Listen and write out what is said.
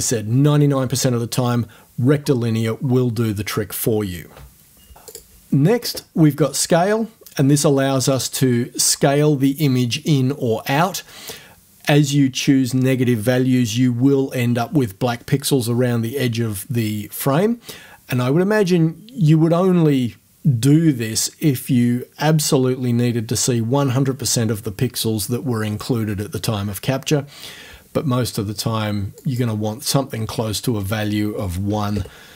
said 99% of the time, rectilinear will do the trick for you. Next, we've got scale, and this allows us to scale the image in or out. As you choose negative values, you will end up with black pixels around the edge of the frame. And I would imagine you would only do this if you absolutely needed to see 100% of the pixels that were included at the time of capture. But most of the time, you're going to want something close to a value of 1